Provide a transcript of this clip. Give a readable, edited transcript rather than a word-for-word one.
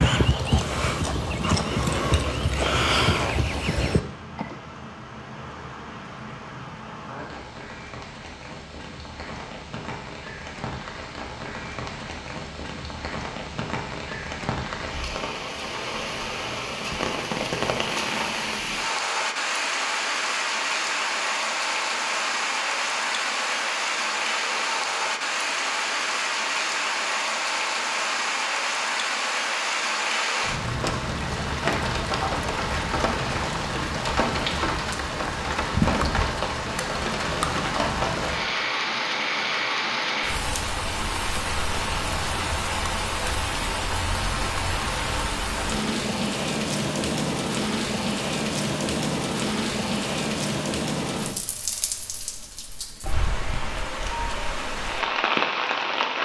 (no speech)